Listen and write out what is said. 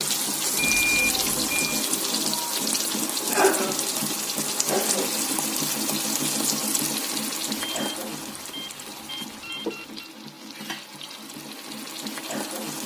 (no speech)